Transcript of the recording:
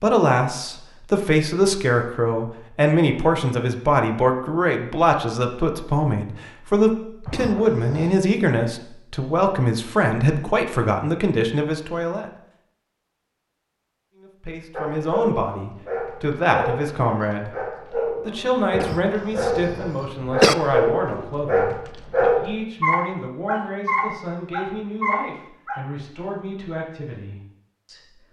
But alas, the face of the Scarecrow and many portions of his body bore great blotches of Put's pomade, for the Tin Woodman, in his eagerness to welcome his friend, had quite forgotten the condition of his toilette, of paste from his own body to that of his comrade. The chill nights rendered me stiff and motionless, for I wore no clothing. But each morning the warm rays of the sun gave me new life and restored me to activity.